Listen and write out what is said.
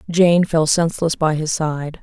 Jane fell senseless by his side.